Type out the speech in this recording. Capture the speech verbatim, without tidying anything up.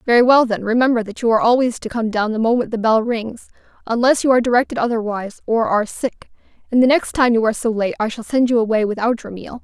Very well then, remember that you are always to come down the moment the bell rings, unless you are directed otherwise, or are sick. And the next time you are so late, I shall send you away without your meal.